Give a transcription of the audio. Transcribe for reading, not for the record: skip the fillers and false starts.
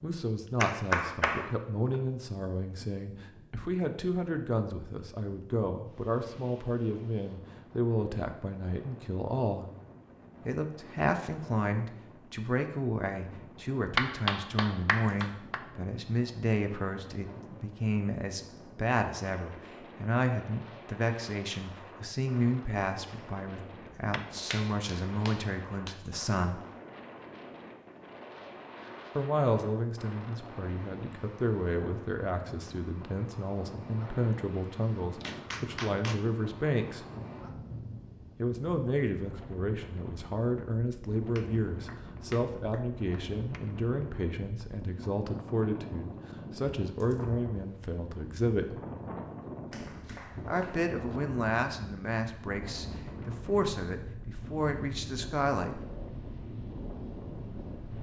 Musa was not satisfied, but kept moaning and sorrowing, saying, "If we had 200 guns with us, I would go, but our small party of men, they will attack by night and kill all." They looked half inclined to break away 2 or 3 times during the morning, but as midday approached, it became as bad as ever, and I had the vexation of seeing noon pass by without so much as a momentary glimpse of the sun. For miles, Livingston and his party had to cut their way with their axes through the dense and almost impenetrable jungles which lined the river's banks. It was no native exploration, it was hard, earnest labor of years, self-abnegation, enduring patience, and exalted fortitude, such as ordinary men fail to exhibit. Our bit of a windlass and the mast breaks the force of it before it reached the skylight.